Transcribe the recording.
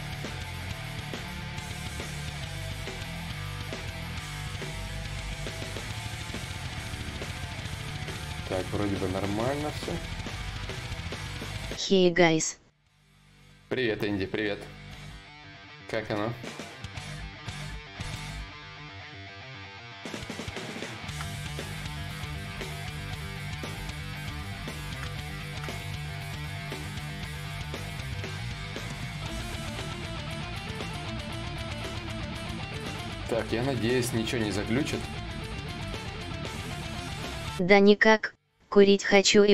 Так, вроде бы нормально все. Hey guys. Привет, Энди, привет. Как оно? Так, я надеюсь, ничего не заглючит. Да никак. Курить хочу и